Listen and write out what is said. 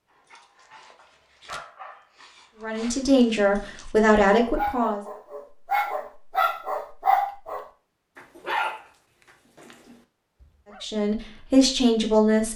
Run into danger without adequate cause. His changeableness